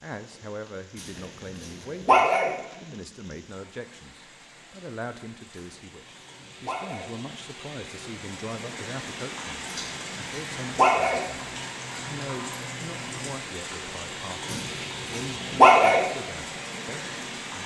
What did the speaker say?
As, however, he did not claim any wages, the minister made no objections, but allowed him to do as he wished. His friends were much surprised to see him drive up without a coachman, and thought so much about it. No, not quite yet, replied Parker. When he stood out,